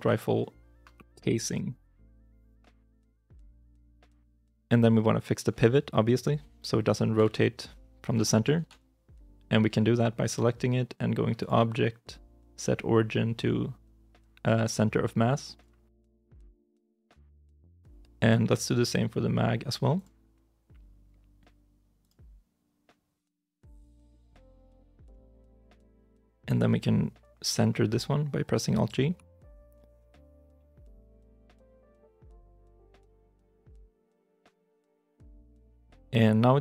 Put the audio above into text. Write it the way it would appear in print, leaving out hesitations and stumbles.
rifle casing. And then we want to fix the pivot, obviously, so it doesn't rotate from the center. And we can do that by selecting it and going to Object, Set Origin to Center of Mass. And let's do the same for the mag as well. And then we can center this one by pressing Alt-G. And now